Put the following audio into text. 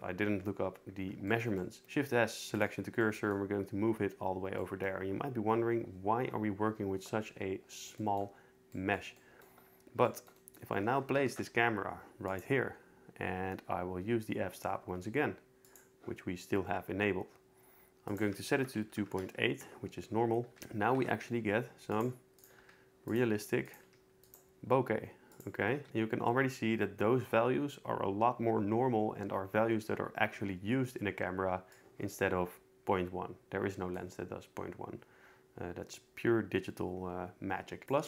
I didn't look up the measurements. Shift S, selection to cursor, and we're going to move it all the way over there. You might be wondering, why are we working with such a small mesh? But if I now place this camera right here, and I will use the f-stop once again, which we still have enabled. I'm going to set it to 2.8, which is normal. Now we actually get some realistic bokeh. Okay, you can already see that those values are a lot more normal and are values that are actually used in a camera instead of 0.1. There is no lens that does 0.1. That's pure digital magic. Plus